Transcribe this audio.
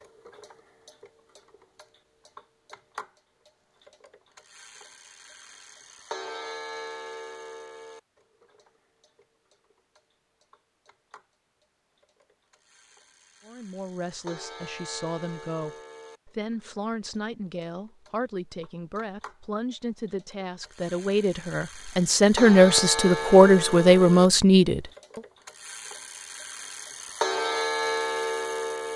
More and more restless as she saw them go. Then Florence Nightingale, hardly taking breath, plunged into the task that awaited her and sent her nurses to the quarters where they were most needed.